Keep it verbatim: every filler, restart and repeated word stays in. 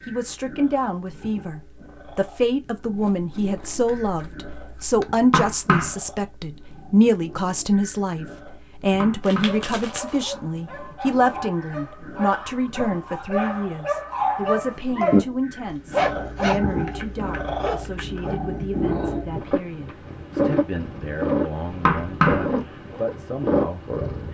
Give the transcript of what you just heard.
He was stricken down with fever. The fate of the woman he had so loved, so unjustly suspected, nearly cost him his life; and, when he recovered sufficiently, he left England, not to return for three years. There was a pain too intense, a memory too dark, associated with the events of that period. Must have been there a long, long time, but somehow, for